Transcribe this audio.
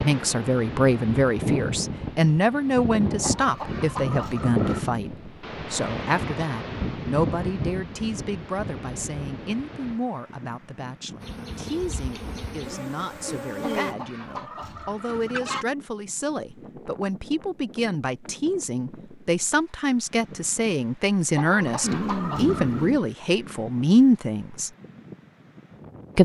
Minks are very brave and very fierce, and never know when to stop if they have begun to fight. So after that, nobody dared tease Big Brother by saying anything more about The Bachelor. Teasing is not so very bad, you know, although it is dreadfully silly. But when people begin by teasing, they sometimes get to saying things in earnest, even really hateful, mean things.